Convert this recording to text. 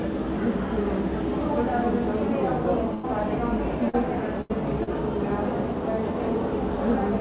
(no speech)